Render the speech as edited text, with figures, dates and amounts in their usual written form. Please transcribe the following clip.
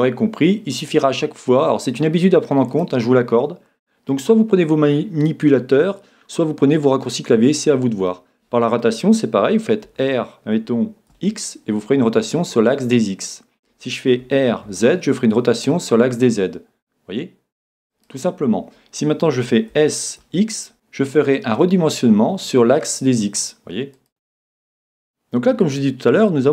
Vous aurez compris, il suffira à chaque fois, alors c'est une habitude à prendre en compte, je vous l'accorde. Donc soit vous prenez vos manipulateurs, soit vous prenez vos raccourcis clavier, c'est à vous de voir. Par la rotation, c'est pareil, vous faites R, mettons X, et vous ferez une rotation sur l'axe des X. Si je fais R, Z, je ferai une rotation sur l'axe des Z. Vous voyez? Tout simplement. Si maintenant je fais S, X, je ferai un redimensionnement sur l'axe des X. Vous voyez? Donc là, comme je vous dis tout à l'heure, nous avons